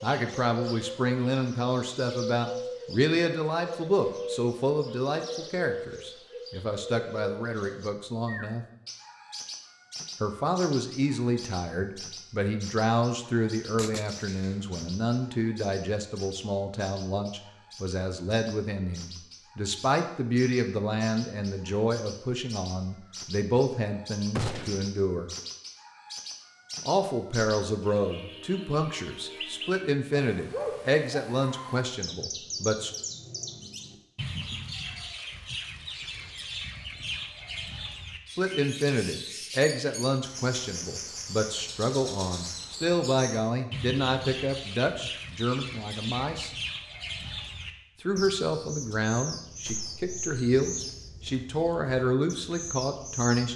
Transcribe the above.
I could probably spring linen collar stuff about really a delightful book, so full of delightful characters, if I stuck by the rhetoric books long enough. Her father was easily tired, but he drowsed through the early afternoons when a none too digestible small-town lunch was as lead within him. Despite the beauty of the land and the joy of pushing on, they both had things to endure. Awful perils of road, 2 punctures, split infinitive, eggs at lunch questionable, but split infinitive, eggs at lunch questionable, but struggle on. Still, by golly, didn't I pick up Dutch, German like a mice? Threw herself on the ground, she kicked her heels, she tore at her loosely caught, tarnished